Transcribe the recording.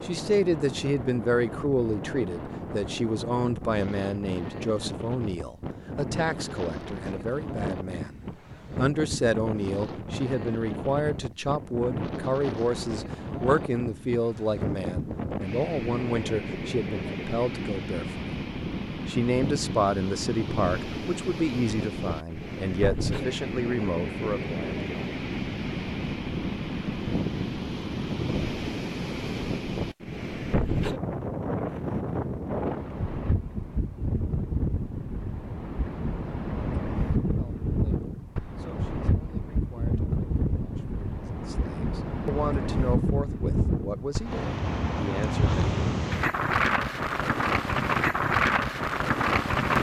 She stated that she had been very cruelly treated, that she was owned by a man named Joseph O'Neill, a tax collector and a very bad man. Under said O'Neill, she had been required to chop wood, curry horses, work in the field like a man, and all one winter she had been compelled to go barefoot. She named a spot in the city park which would be easy to find, and yet sufficiently remote for a quiet home. Wanted to know forthwith what was eating. He answered